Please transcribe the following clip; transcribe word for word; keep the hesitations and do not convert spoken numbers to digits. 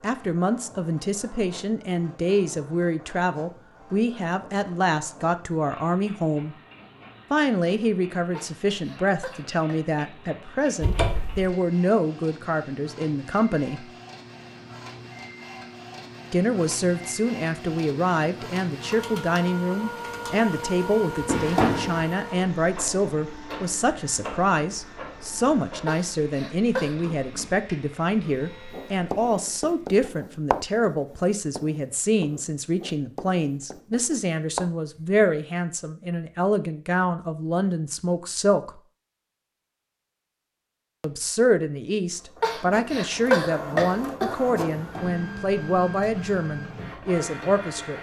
After months of anticipation and days of wearied travel, we have at last got to our army home. Finally, he recovered sufficient breath to tell me that, at present, there were no good carpenters in the company. Dinner was served soon after we arrived, and the cheerful dining room and the table with its dainty china and bright silver was such a surprise, so much nicer than anything we had expected to find here, and all so different from the terrible places we had seen since reaching the plains. Missus Anderson was very handsome in an elegant gown of London smoke silk. Absurd in the East, but I can assure you that one accordion, when played well by a German, is an orchestra